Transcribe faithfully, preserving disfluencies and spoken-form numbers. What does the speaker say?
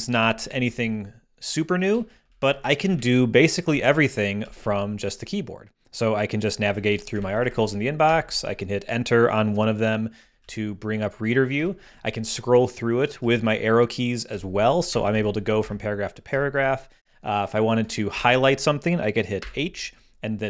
It's not anything super new, but I can do basically everything from just the keyboard. So I can just navigate through my articles in the inbox. I can hit enter on one of them to bring up reader view. I can scroll through it with my arrow keys as well. So I'm able to go from paragraph to paragraph. Uh, if I wanted to highlight something, I could hit H and then